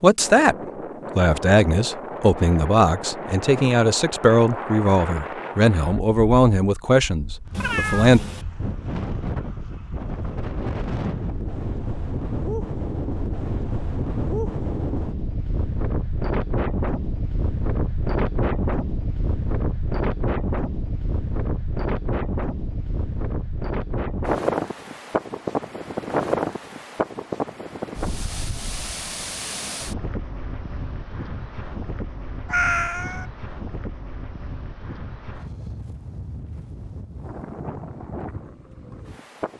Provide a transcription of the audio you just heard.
"What's that?" laughed Agnes, opening the box and taking out a 6-barreled revolver. Rehnhjelm overwhelmed him with questions. The philanthropist